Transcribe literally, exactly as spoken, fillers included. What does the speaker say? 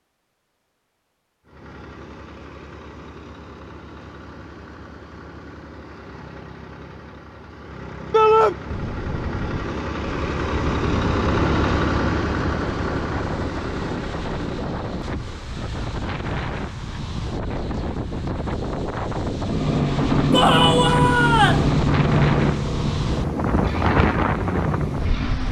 Power!